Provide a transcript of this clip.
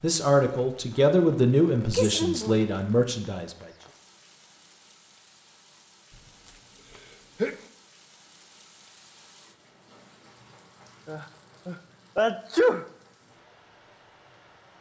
This article, together with the new impositions laid on merchandise by